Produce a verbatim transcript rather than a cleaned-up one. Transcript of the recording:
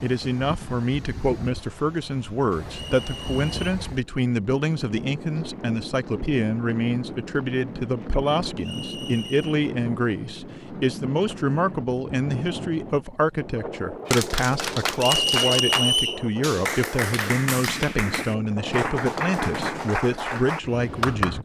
It is enough for me to quote Mister Ferguson's words that the coincidence between the buildings of the Incans and the Cyclopean remains attributed to the Pelasgians in Italy and Greece is the most remarkable in the history of architecture that have passed across the wide Atlantic to Europe if there had been no stepping stone in the shape of Atlantis with its ridge-like ridges